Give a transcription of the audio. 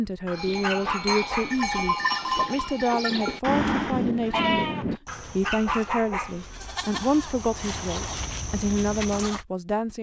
at her being able to do it so easily, but Mr. Darling had far too fine a nature for that. He thanked her carelessly, and once forgot his rage, and in another moment was dancing